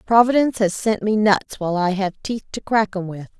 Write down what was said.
Providence has sent me nuts while I have teeth to crack 'em with.